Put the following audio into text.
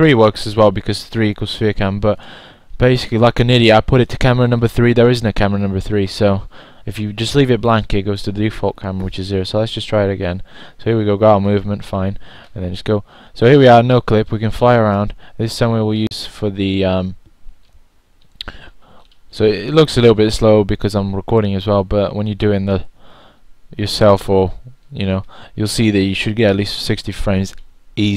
3 works as well because 3 equals sphere cam, but basically like an idiot I put it to camera number 3. There isn't a camera number 3, so if you just leave it blank it goes to the default camera, which is 0. So let's just try it again. So here we go, got our movement, fine, and then just go. So here we are, no clip, we can fly around. This time we will use for the so it looks a little bit slow because I'm recording as well, but when you're doing the yourself, or you know, you'll see that you should get at least 60 frames easy.